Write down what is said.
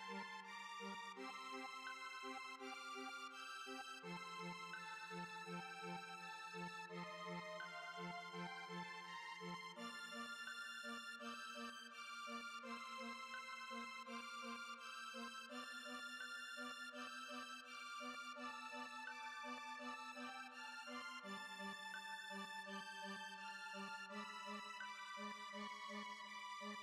(no speech)